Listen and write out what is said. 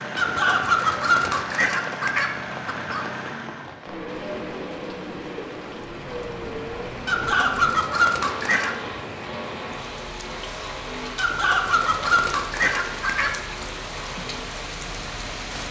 (no speech)